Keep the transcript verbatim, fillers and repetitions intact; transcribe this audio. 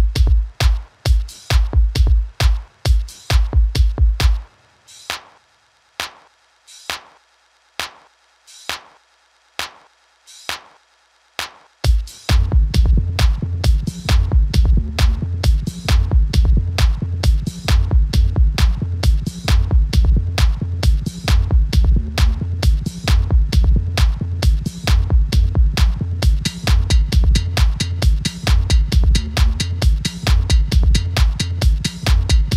(no speech)